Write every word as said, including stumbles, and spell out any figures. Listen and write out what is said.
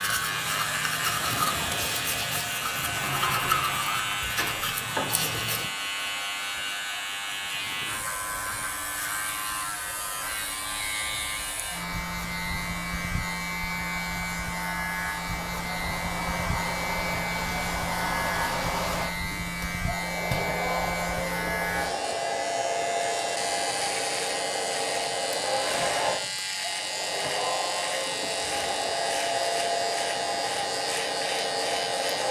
(no speech)